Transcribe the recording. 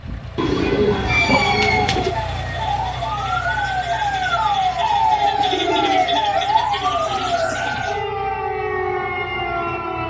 (no speech)